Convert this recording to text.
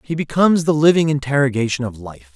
He becomes the living interrogation of life.